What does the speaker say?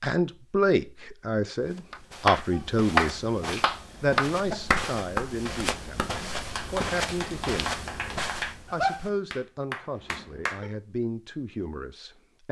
"And Blake," I said, after he'd told me some of it, "that nice child in Beacon, what happened to him?" I suppose that unconsciously I had been too humorous.